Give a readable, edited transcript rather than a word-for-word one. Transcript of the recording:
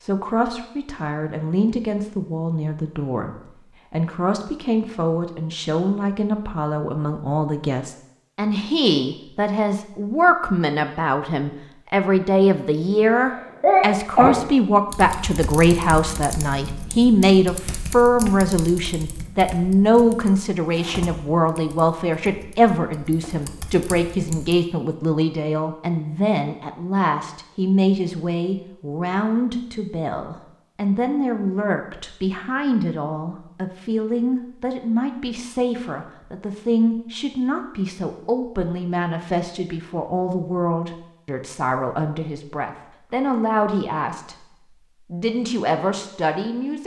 So Crofts retired and leaned against the wall near the door, and Crosby came forward and shone like an Apollo among all the guests. "And he that has workmen about him every day of the year?" As Crosby walked back to the great house that night, he made a firm resolution that no consideration of worldly welfare should ever induce him to break his engagement with Lily Dale. And then, at last, he made his way round to Belle. And then there lurked behind it all a feeling that it might be safer that the thing should not be so openly manifested before all the world. Cyril under his breath. Then aloud he asked, "Didn't you ever study music?"